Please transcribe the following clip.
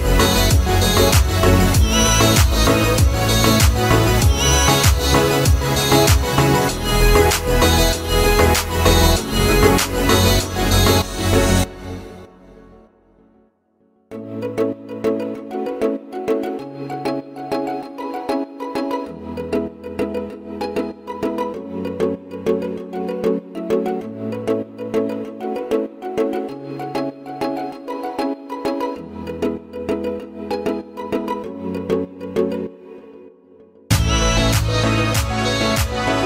(no speech)